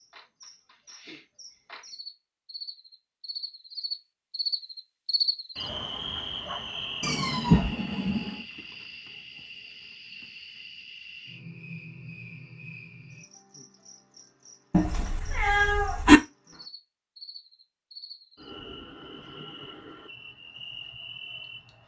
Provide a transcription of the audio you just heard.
(no speech)